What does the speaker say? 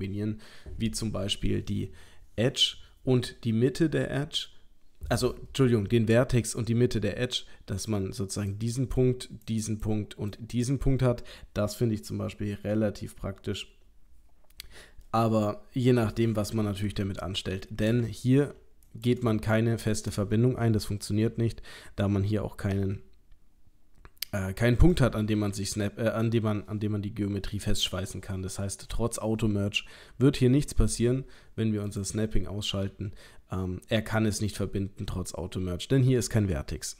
kombinieren, wie zum Beispiel die Edge und die Mitte der Edge, also, Entschuldigung, den Vertex und die Mitte der Edge, dass man sozusagen diesen Punkt und diesen Punkt hat. Das finde ich zum Beispiel relativ praktisch. Aber je nachdem, was man natürlich damit anstellt. Denn hier geht man keine feste Verbindung ein, das funktioniert nicht, da man hier auch keinen Punkt hat, an dem man die Geometrie festschweißen kann. Das heißt, trotz Auto-Merge wird hier nichts passieren, wenn wir unser Snapping ausschalten. Er kann es nicht verbinden, trotz Auto-Merge, denn hier ist kein Vertex.